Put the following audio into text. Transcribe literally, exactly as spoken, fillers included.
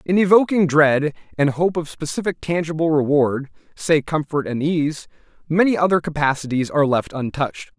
In evoking dread and hope of specific tangible reward, say comfort and ease, many other capacities are left untouched.